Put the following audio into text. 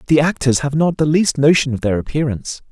The actors have not the least notion of their appearance.